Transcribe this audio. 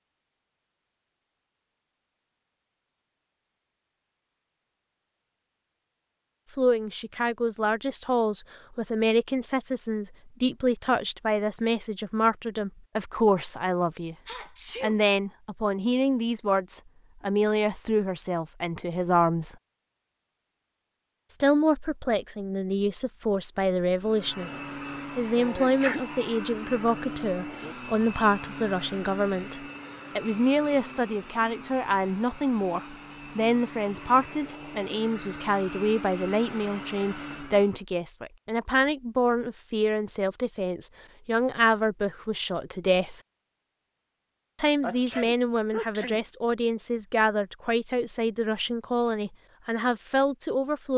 flowing Chicago's largest halls with American citizens deeply touched by this message of martyrdom. "Of course I love you." And then, upon hearing these words, Amelia threw herself into his arms. Still more perplexing than the use of force by the revolutionists is the employment of the agent provocateur on the part of the Russian government. It was merely a study of character and nothing more. Then the friends parted, and Ames was carried away by the night mail train down to Guestwick. In a panic born of fear and self-defence, young Averbuch was shot to death. Sometimes these men and women have addressed audiences gathered quite outside the Russian colony, and have filled to overflowing